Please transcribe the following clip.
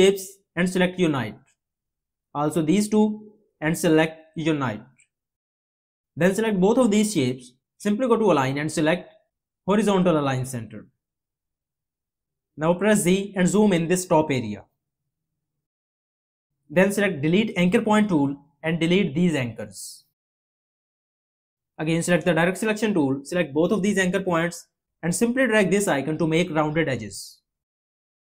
shapes and select unite. Also these two and select unite. Then select both of these shapes. Simply go to align and select horizontal align center. Now press Z and zoom in this top area. Then select delete anchor point tool and delete these anchors. Again select the direct selection tool, select both of these anchor points and simply drag this icon to make rounded edges.